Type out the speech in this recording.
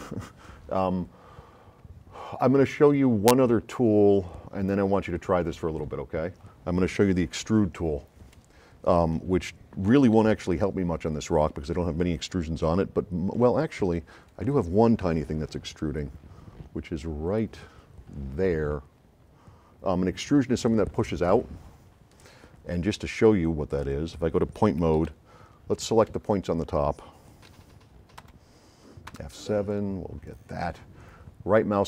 I'm going to show you one other tool, and then I want you to try this for a little bit, okay? I'm going to show you the extrude tool, which really won't actually help me much on this rock because I don't have many extrusions on it, but, well, actually, I do have one tiny thing that's extruding, which is right there. An extrusion is something that pushes out, and just to show you what that is, if I go to point mode, let's select the points on the top. F7, we'll get that. Right mouse